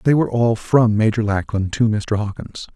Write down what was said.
They were all from Major Lachlan to Mr. Hawkins.